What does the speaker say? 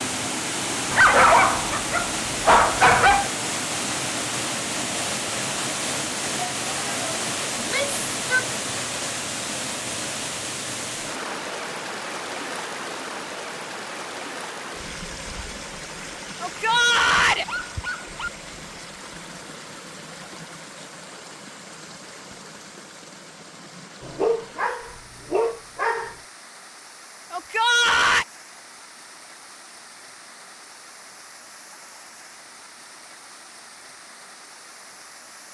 (no speech)